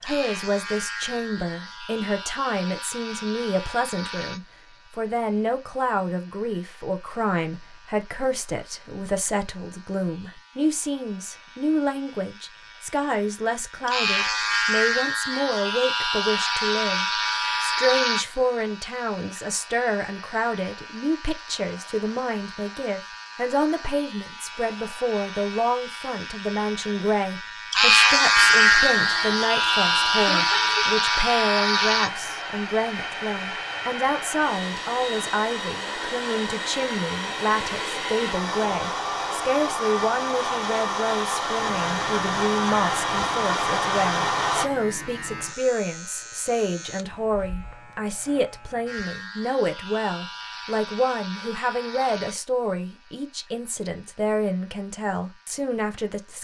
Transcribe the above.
Hers was this chamber. In her time it seemed to me a pleasant room, for then no cloud of grief or crime had cursed it with a settled gloom. New scenes, new language, skies less clouded, may once more awake the wish to live. Strange foreign towns, astir and crowded, new pictures to the mind may give. And on the pavement spread before the long front of the mansion grey, her steps imprint the night frost hoar, which pale on grass and granite lay. And outside all is ivy, clinging to chimney, lattice, gable grey. Scarcely one little red rose spraying through the green moss can force its way. So speaks experience, sage and hoary. I see it plainly, know it well, like one who, having read a story, each incident therein can tell. Soon after the